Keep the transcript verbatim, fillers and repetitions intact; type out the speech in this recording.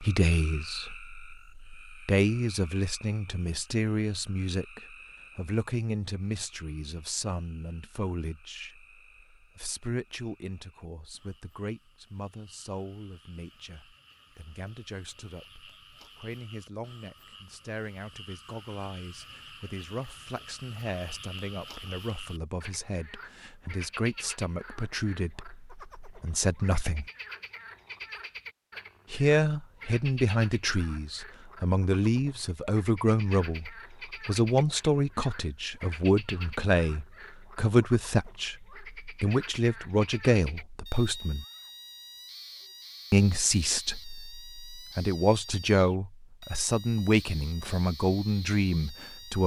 Days. Days of listening to mysterious music, of looking into mysteries of sun and foliage, of spiritual intercourse with the great mother soul of nature. Then Gander Joe stood up, craning his long neck and staring out of his goggle eyes, with his rough flaxen hair standing up in a ruffle above his head, and his great stomach protruded, and said nothing. Here, hidden behind the trees, among the leaves of overgrown rubble, was a one-storey cottage of wood and clay, covered with thatch, in which lived Roger Gale, the postman. Singing ceased, and it was to Joe a sudden wakening from a golden dream to a